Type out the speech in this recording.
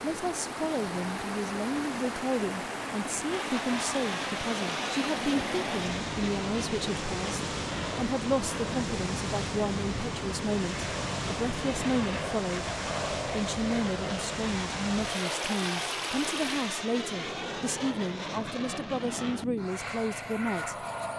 Let us follow him to his lonely hotel-room and see if we can solve the puzzle. She had been thinking in the hours which had passed, and had lost the confidence of that one impetuous moment. A breathless moment followed. Then she murmured in strange, monotonous tones, "Come to the house later, this evening, after Mr. Brotherson's room is closed for the night.